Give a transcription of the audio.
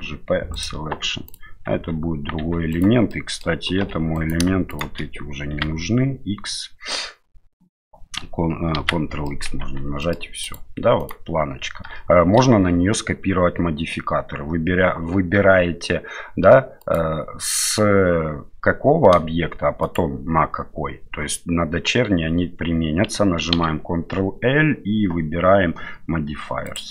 GP Selection. Это будет другой элемент. И, кстати, этому элементу вот эти уже не нужны. X. Ctrl-X можно нажать и все. Да, вот планочка. Можно на нее скопировать модификаторы. Выбираете, да, с какого объекта, а потом на какой. То есть на дочерней они применятся. Нажимаем Ctrl-L и выбираем Modifiers.